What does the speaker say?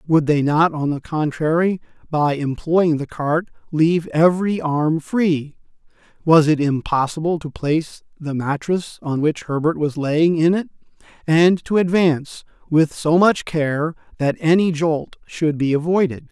Would they not, on the contrary, by employing the cart, leave every arm free? Was it impossible to place the mattress on which Herbert was laying in it, and to advance with so much care that any jolt should be avoided?